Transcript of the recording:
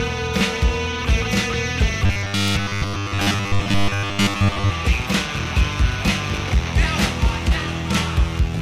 (no speech)